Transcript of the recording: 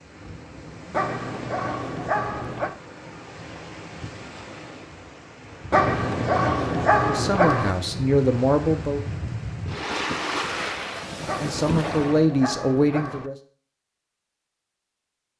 Summer house near the Marble Boat, and some of the ladies awaiting the rest.